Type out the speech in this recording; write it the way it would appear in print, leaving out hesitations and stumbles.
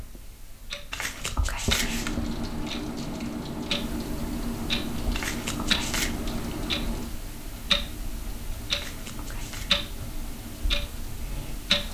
(no speech)